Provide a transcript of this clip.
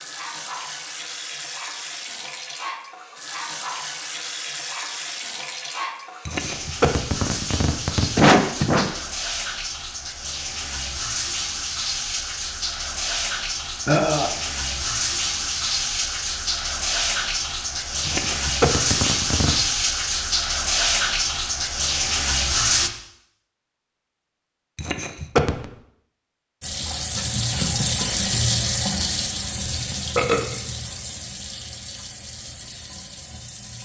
Uh,